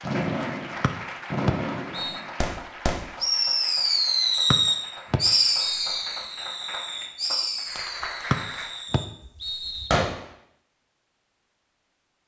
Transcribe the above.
(no speech)